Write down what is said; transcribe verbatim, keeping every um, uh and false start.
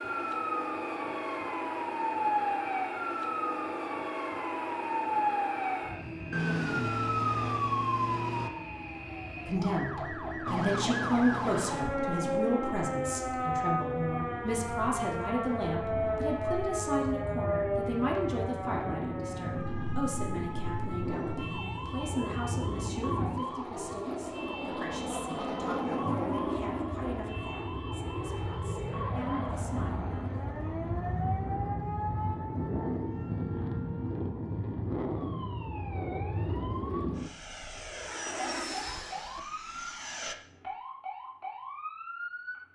Condemned, and then she clung closer to his brutal presence and trembled more. Miss Pross had lighted the lamp, but had put it aside in a corner that they might enjoy the firelight undisturbed. "Oh," said Manicamp, laying down the pen, "a place in the house of Monsieur for fifty pistoles? For gracious sake, you're talking about more than we have quite enough of that," said Miss Pross, and with a smile.